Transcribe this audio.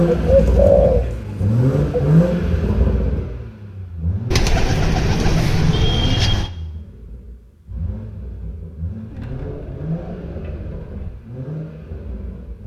(no speech)